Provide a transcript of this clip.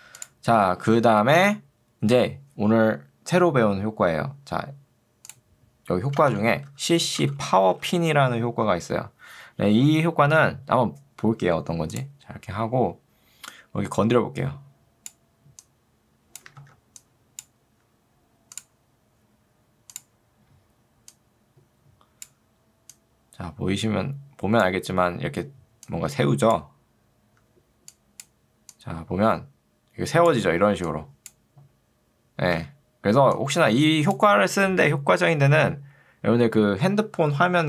자, 그 다음에 이제 오늘 새로 배운 효과예요. 자, 여기 효과 중에 CC 파워 핀이라는 효과가 있어요. 네, 이 효과는 한번 볼게요. 어떤 건지. 자, 이렇게 하고 여기 건드려 볼게요. 자, 보면 알겠지만 이렇게 뭔가 세우죠. 자, 보면 이게 세워지죠. 이런 식으로. 네. 그래서 혹시나 이 효과를 쓰는데 효과적인 데는 여러분들 그 핸드폰 화면